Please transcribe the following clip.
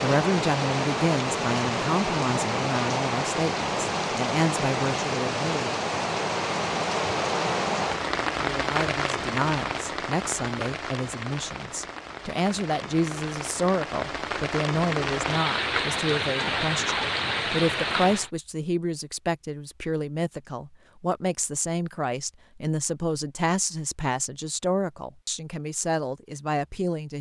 The Reverend gentleman begins by uncompromising around all our statements and ends by virtually admitting the right of his denials next Sunday of his admissions. To answer that Jesus is historical, but the anointed is not, is to evade the question. But if the Christ which the Hebrews expected was purely mythical, what makes the same Christ in the supposed Tacitus passage historical? The question can be settled is by appealing to